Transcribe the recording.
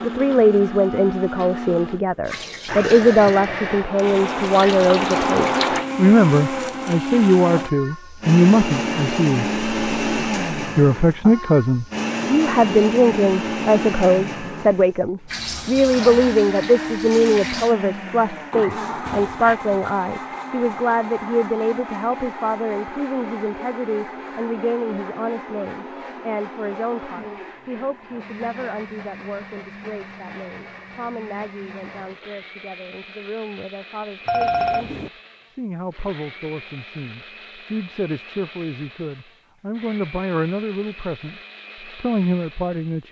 The three ladies went into the Colosseum together, but Isabel left her companions to wander over the place. Remember, I say you are too, and you mustn't, I see. Your affectionate cousin. You have been drinking, I suppose, said Wakem, really believing that this was the meaning of Tulliver's flushed face and sparkling eyes. He was glad that he had been able to help his father in proving his integrity and regaining his honest name, and for his own part, he hoped he should never undo that work and disgrace that name. Tom and Maggie went downstairs together into the room where their father's place was empty. Seeing how puzzled Phillipson seemed, Jude said as cheerfully as he could, "I'm going to buy her another little present," telling him at parting that